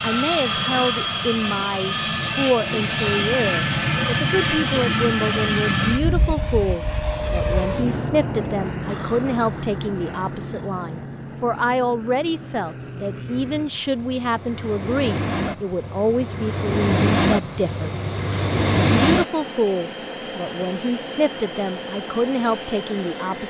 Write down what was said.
I may have held in my full interieur that the good people at Wimbledon were beautiful fools, but when he sniffed at them I couldn't help taking the opposite line, for I already felt that even should we happen to agree, it would always be for reasons that differed. Beautiful fools, but when he sniffed at them I couldn't help taking the opposite